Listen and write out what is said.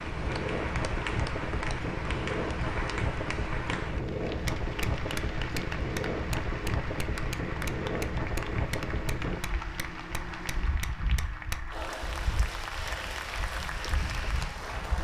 (no speech)